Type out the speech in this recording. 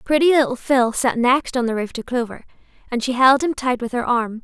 Pretty little Phil sat next on the roof to Clover, and she held him tight with her arm.